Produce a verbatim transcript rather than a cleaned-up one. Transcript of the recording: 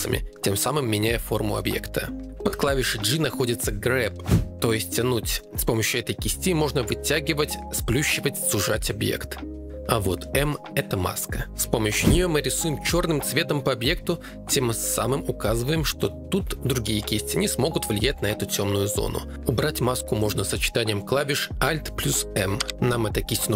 тем самым меняя форму объекта. Под клавишей G находится Grab, то есть тянуть. С помощью этой кисти можно вытягивать, сплющивать, сужать объект. А вот M — это маска. С помощью нее мы рисуем черным цветом по объекту, тем самым указываем, что тут другие кисти не смогут влиять на эту темную зону. Убрать маску можно сочетанием клавиш Alt плюс M. Нам эта кисть